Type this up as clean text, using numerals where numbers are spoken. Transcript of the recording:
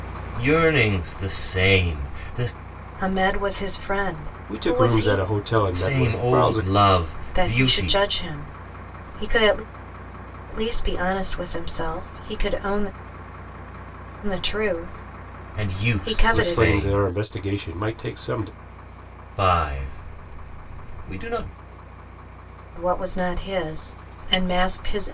yearnings the same. Ahmed was his friend. We took rooms at a hotel and same old love, that beauty. He should judge him. He could at least be honest with himself. He could own the truth. And youth. He coveted it. Our investigation might take some. 5. We do not. What was not his, and mask his